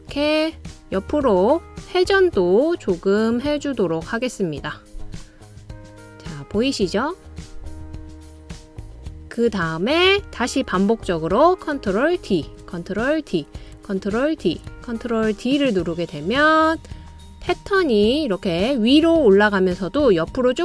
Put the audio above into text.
이렇게 옆으로 회전도 조금 해주도록 하겠습니다. 자, 보이시죠? 그 다음에 다시 반복적으로 컨트롤 D, 컨트롤 D, 컨트롤 D, 컨트롤 D를 누르게 되면 패턴이 이렇게 위로 올라가면서도 옆으로 쭉